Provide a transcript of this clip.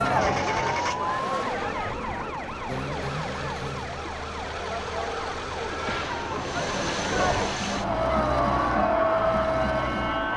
(no speech)